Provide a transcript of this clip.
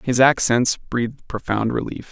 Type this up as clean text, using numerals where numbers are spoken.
His accents breathed profound relief.